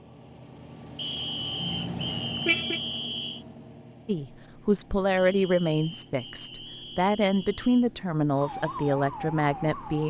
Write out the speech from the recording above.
P, whose polarity remains fixed. That end between the terminals of the electromagnet being